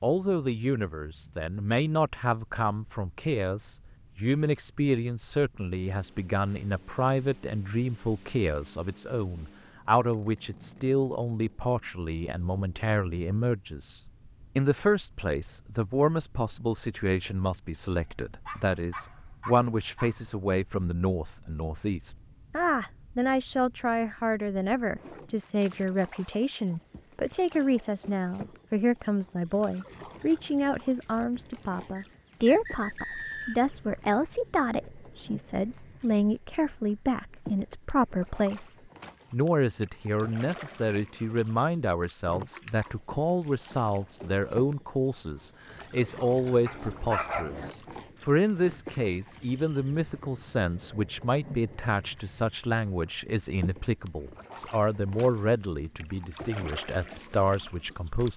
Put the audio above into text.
Although the universe, then, may not have come from chaos, human experience certainly has begun in a private and dreamful chaos of its own, out of which it still only partially and momentarily emerges. In the first place, the warmest possible situation must be selected, that is, one which faces away from the north and northeast. Ah, then I shall try harder than ever to save your reputation. But take a recess now, for here comes my boy, reaching out his arms to Papa. Dear Papa, that's where Elsie got it, she said, laying it carefully back in its proper place. Nor is it here necessary to remind ourselves that to call results their own causes is always preposterous. For in this case, even the mythical sense which might be attached to such language is inapplicable, are the more readily to be distinguished as the stars which compose